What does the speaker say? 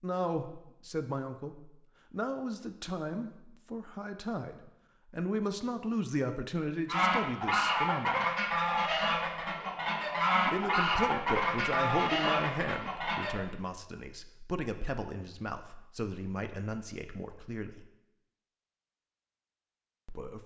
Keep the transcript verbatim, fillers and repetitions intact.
"Now," said my uncle, "now is the time for high tide, and we must not lose the opportunity to study this phenomenon. In the complaint book which I hold in my hand," returned Demosthenes, putting a pebble in his mouth, so that he might enunciate more clearly.